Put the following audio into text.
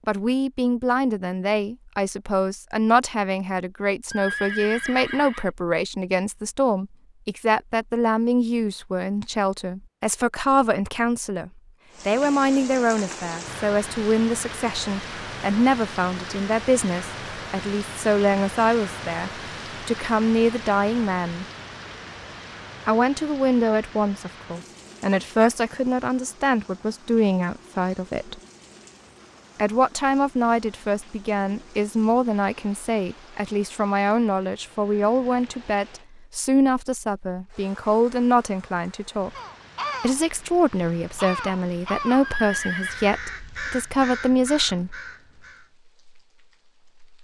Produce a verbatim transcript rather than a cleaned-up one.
But we, being blinder than they, I suppose, and not having had a great snow for years, made no preparation against the storm, except that the lambing ewes were in shelter. As for Carver and Councillor, they were minding their own affairs so as to win the succession, and never found it in their business, at least so long as I was there, to come near the dying man. I went to the window at once, of course, and at first I could not understand what was doing outside of it. At what time of night it first began is more than I can say, at least from my own knowledge, for we all went to bed soon after supper, being cold and not inclined to talk. "It is extraordinary," observed Emily, "that no person has yet discovered the musician."